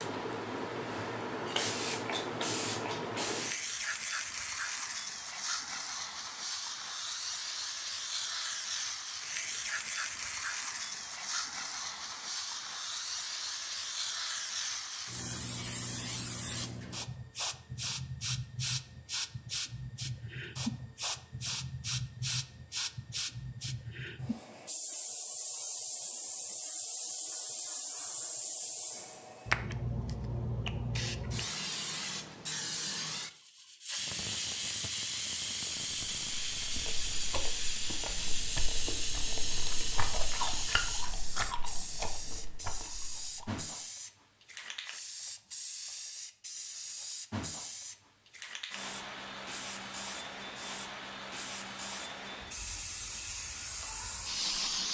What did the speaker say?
(no speech)